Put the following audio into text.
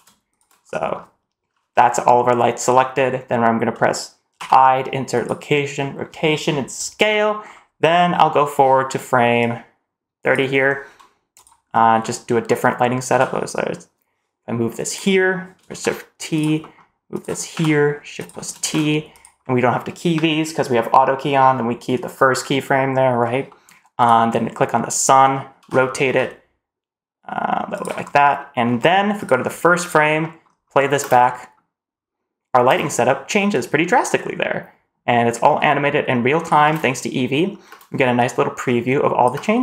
So that's all of our lights selected. Then I'm going to press I to insert location, rotation, and scale. Then I'll go forward to frame 30 here. Just do a different lighting setup. So I move this here, press Shift T, move this here, Shift plus T, and we don't have to key these because we have auto key on, and we keyed the first keyframe there, right? Then click on the sun, rotate it a little bit like that. And then if we go to the first frame, play this back, our lighting setup changes pretty drastically there. And it's all animated in real time thanks to Eevee. We get a nice little preview of all the changes.